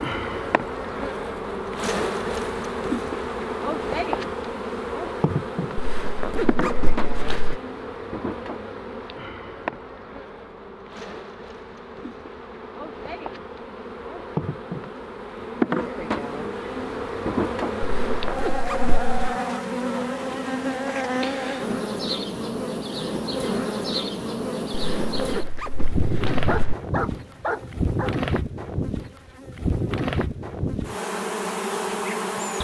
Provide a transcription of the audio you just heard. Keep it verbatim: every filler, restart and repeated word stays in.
(no speech)